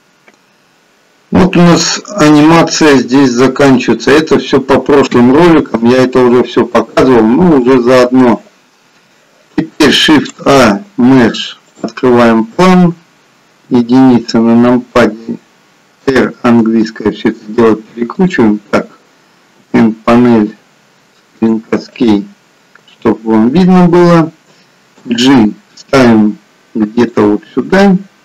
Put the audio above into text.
Вот у нас анимация здесь заканчивается. Это все по прошлым роликам. Я это уже все показывал. Ну, уже заодно. Теперь Shift-A, Mesh. Открываем план. Единица на нампаде. R английская. Все это дело перекручиваем. Так. N-панель. Screen чтобы вам видно было. G ставим где-то вот сюда.